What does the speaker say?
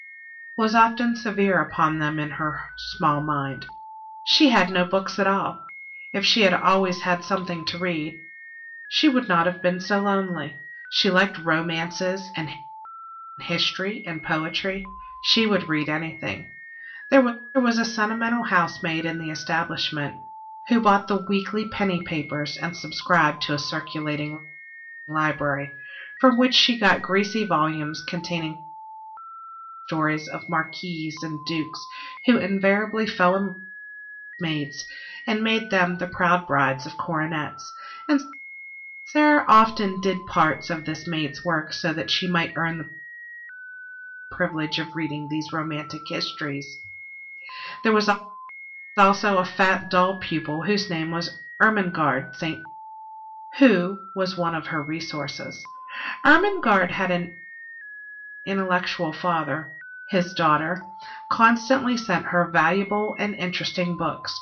was often severe upon them in her small mind. She had no books at all. If she had always had something to read, she would not have been so lonely. She liked romances and history and poetry. She would read anything. There was a sentimental housemaid in the establishment who bought the weekly penny papers and subscribed to a circulating library, from which she got greasy volumes containing stories of marquises and dukes who invariably fell in maids and made them the proud brides of coronets. And Sarah often did parts of this maid's work so that she might earn the privilege of reading these romantic histories. There was also a fat, dull pupil whose name was Ermengarde who was one of her resources. Ermengarde had an intellectual father. His daughter constantly sent her valuable and interesting books,